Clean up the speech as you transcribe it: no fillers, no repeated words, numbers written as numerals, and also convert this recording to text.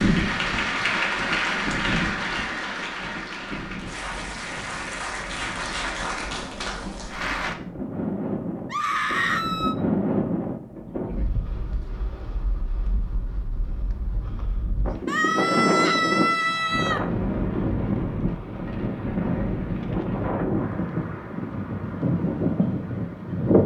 (no speech)